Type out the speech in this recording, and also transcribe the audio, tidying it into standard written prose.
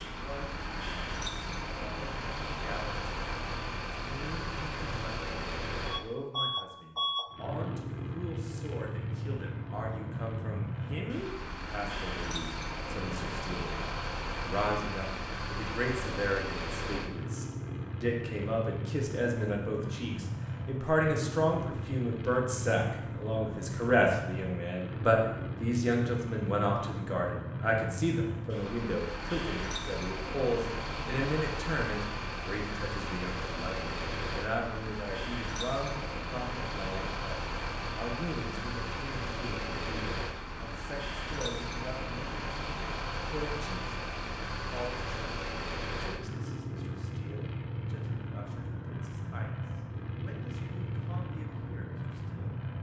Drove my husband onto the cruel sword that killed him. Are you come from him? Asked the lady from Mr. Steelman, rising up with a great severity and stateriness. Dick came up and kissed Esmond on both cheeks, imparting a strong perfume of burnt sack, along with his caress for the young man. But these young gentlemen went off to the garden. I could see them from a window, tilting it together with poles in a mimic tournament. Brady touches the younger lightly, and afterwards I heated rum from the bottom of my own cup. Our rooms were the king's gate and gable, on the second story looking up on the Greenspan, toward Cheapside, Paul's Church. Methinks this is Mr. Steele, gentleman usher to the Prince's Highness. When does your new comedy appear, Mr. Steele?